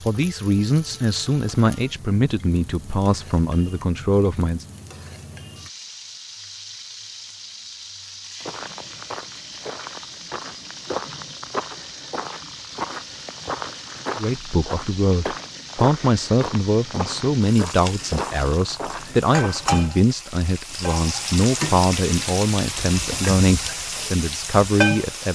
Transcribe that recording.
For these reasons, as soon as my age permitted me to pass from under the control of my great book of the world, found myself involved in so many doubts and errors that I was convinced I had advanced no farther in all my attempts at learning than the discovery at